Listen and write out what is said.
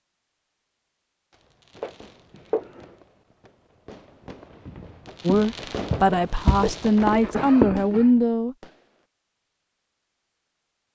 But I passed the nights under her window.